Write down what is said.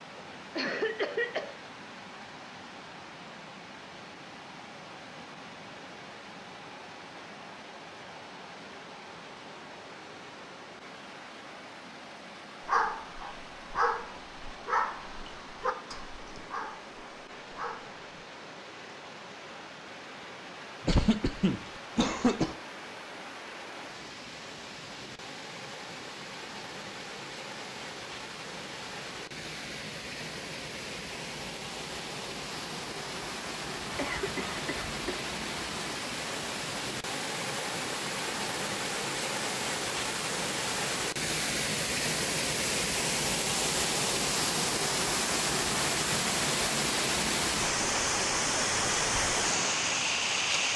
(no speech)